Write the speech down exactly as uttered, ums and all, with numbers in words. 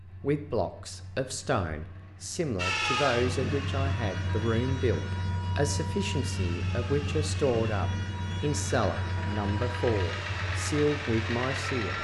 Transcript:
with blocks of stone similar to those of which I had the room built, a sufficiency of which are stored up in cellar number four, sealed with my seal.